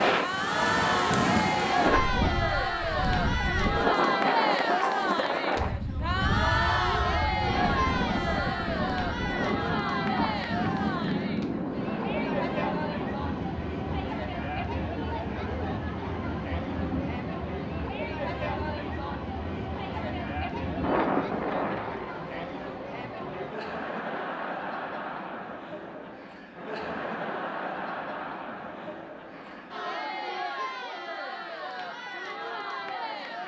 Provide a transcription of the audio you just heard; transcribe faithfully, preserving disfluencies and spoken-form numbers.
(no speech)